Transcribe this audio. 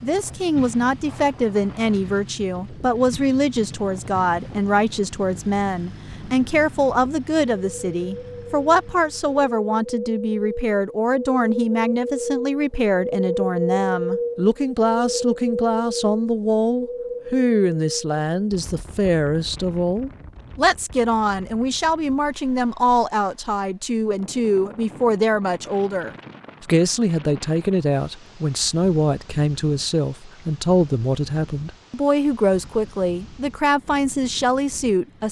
This king was not defective in any virtue, but was religious towards God and righteous towards men, and careful of the good of the city. For what part soever wanted to be repaired or adorned, he magnificently repaired and adorned them. Looking glass on the wall, who in this land is the fairest of all? Let's get on, and we shall be marching them all out tied 2 and 2 before they're much older. Scarcely had they taken it out when Snow White came to herself and told them what had happened. Boy who grows quickly. The crab finds his shelly suit, a